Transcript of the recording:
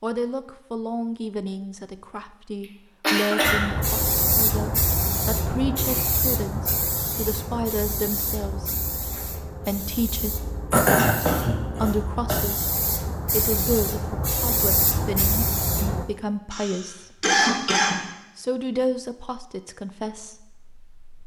or they look for long evenings at the crafty, lurking cross-treasure that preaches prudence to the spiders themselves, and teacheth under crosses it is good for cobweb spinning and become pious. So do those apostates confess,